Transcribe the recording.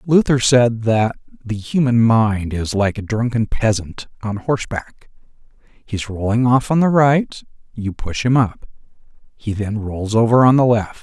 Luther said that the human mind is like a drunken peasant on horseback. He's rolling off on the right, you push him up. He then rolls over on the left.